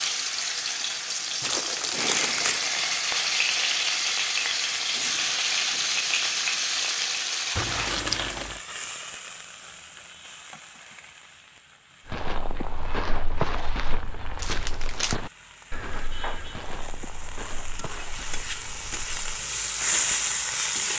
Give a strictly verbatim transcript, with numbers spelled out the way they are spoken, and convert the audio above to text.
(no speech)